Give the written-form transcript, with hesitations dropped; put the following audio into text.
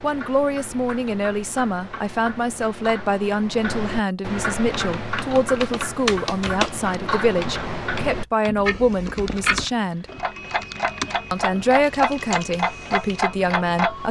One glorious morning in early summer, I found myself led by the ungentle hand of Mrs. Mitchell towards a little school on the outside of the village, kept by an old woman called Mrs. Shand. "Aunt Andrea Cavalcanti," repeated the young man,